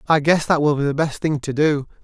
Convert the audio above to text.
I guess that will be the best thing to do.